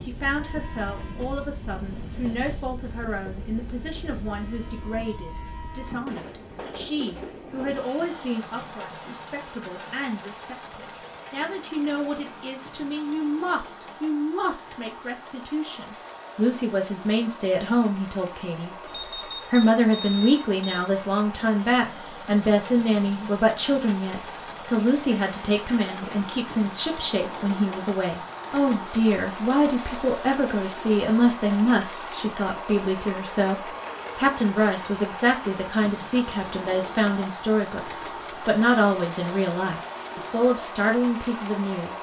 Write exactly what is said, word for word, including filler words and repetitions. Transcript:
She found herself, all of a sudden, through no fault of her own, in the position of one who is degraded, dishonoured. She, who had always been upright, respectable, and respected. Now that you know what it is to me, you must, you must make restitution. Lucy was his mainstay at home, he told Katy. Her mother had been weakly now this long time back, and Bess and Nanny were but children yet, so Lucy had to take command and keep things shipshape when he was away. Oh dear, why do people ever go to sea unless they must, she thought feebly to herself. Captain Bryce was exactly the kind of sea captain that is found in storybooks, but not always in real life, full of startling pieces of news.